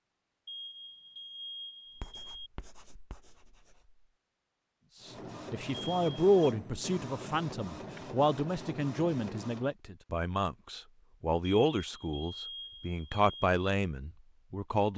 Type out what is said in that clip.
If she fly abroad in pursuit of a phantom, while domestic enjoyment is neglected. By monks, while the older schools, being taught by laymen, were called